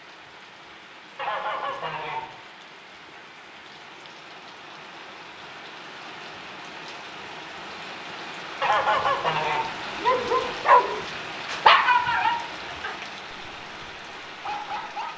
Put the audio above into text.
(no speech)